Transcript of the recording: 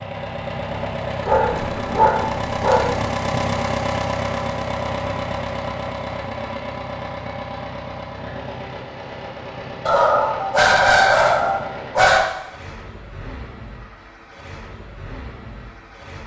(no speech)